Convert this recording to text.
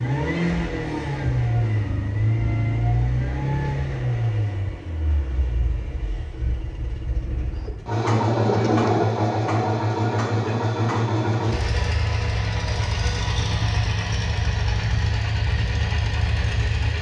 (no speech)